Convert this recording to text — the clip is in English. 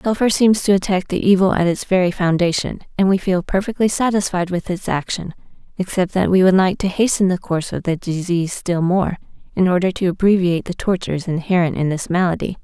Telfer seems to attack the evil at its very foundation, and we feel perfectly satisfied with its action, except that we would like to hasten the course of the disease still more, in order to abbreviate the tortures inherent in this malady.